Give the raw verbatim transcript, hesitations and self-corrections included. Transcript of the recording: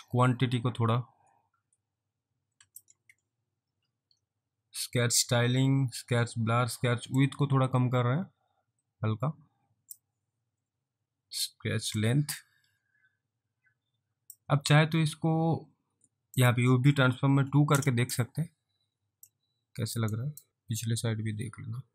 Quantity को थोड़ा sketch styling, sketch blur, sketch width को थोड़ा कम कर रहे हैं हल्का, स्केच लेंथ। अब चाहे तो इसको यहाँ पे यूवी ट्रांसफॉर्म में टू करके देख सकते हैं कैसे लग रहा है, पिछले साइड भी देख लेना।